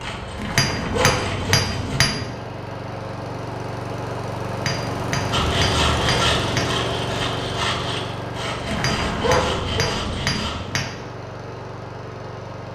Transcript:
(no speech)